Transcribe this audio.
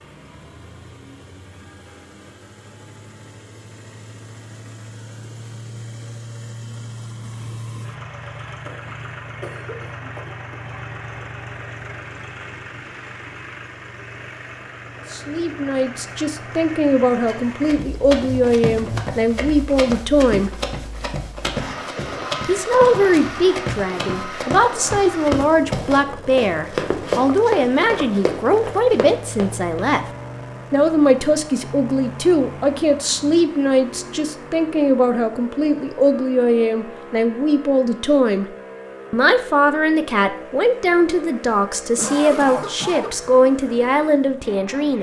Sleep nights just thinking about how completely ugly I am, and I weep all the time. He's not a very big dragon, about the size of a large black bear, although I imagine he's grown quite a bit since I left. Now that my tusk is ugly too, I can't sleep nights just thinking about how completely ugly I am, and I weep all the time. My father and the cat went down to the docks to see about ships going to the island of Tangerina.